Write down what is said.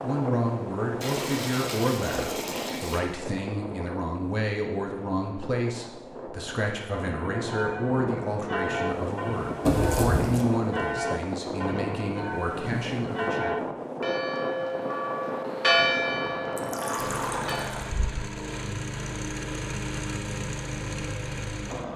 one wrong word or figure or letter, the right thing in the wrong way or the wrong place, the scratch of an eraser or the alteration of a word, or any one of these things in the making or cashing of a check.